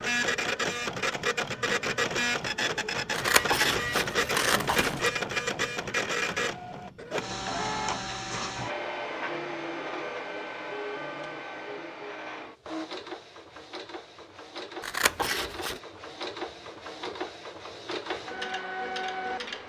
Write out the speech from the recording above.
(no speech)